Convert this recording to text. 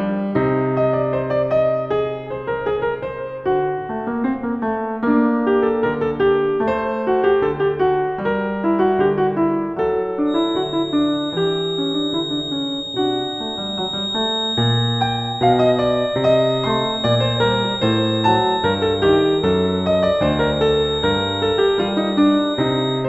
(no speech)